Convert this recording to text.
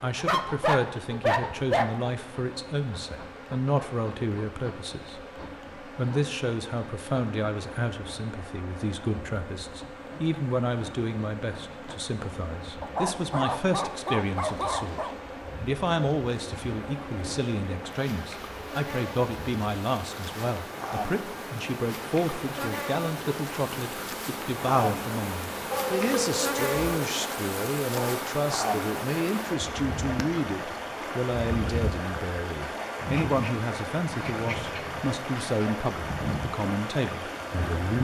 I should have preferred to think he had chosen the life for its own sake, and not for ulterior purposes. And this shows how profoundly I was out of sympathy with these good Trappists, even when I was doing my best to sympathise. This was my first experience of the sort, and if I am always to feel equally silly and extraneous, I pray God it be my last as well. A prick, and she broke forth into a gallant little trotlet that devoured the moment. It is a strange story, and I trust that it may interest you to read it when I am dead and buried. Anyone who has a fancy to watch must do so in public and at the common table.